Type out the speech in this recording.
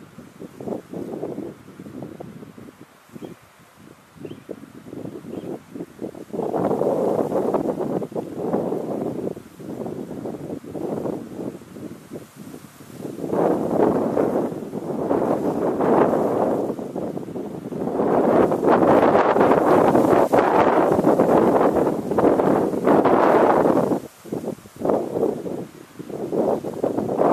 (no speech)